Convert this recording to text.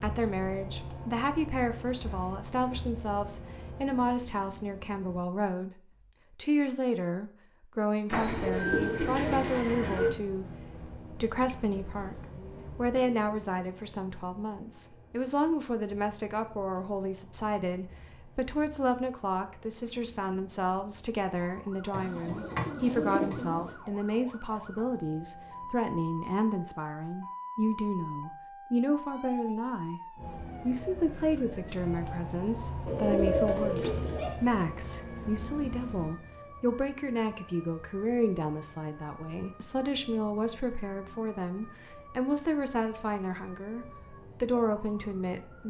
At their marriage, the happy pair first of all established themselves in a modest house near Camberwell Road. 2 years later, growing prosperity brought about the removal to De Crespigny Park, where they had now resided for some 12 months. It was long before the domestic uproar wholly subsided, but towards 11 o'clock the sisters found themselves together in the drawing room. He forgot himself in the maze of possibilities, threatening and inspiring. You do know. You know far better than I. You simply played with Victor in my presence, but I may feel worse. Max, you silly devil. You'll break your neck if you go careering down the slide that way. A sluttish meal was prepared for them, and whilst they were satisfying their hunger, the door opened to admit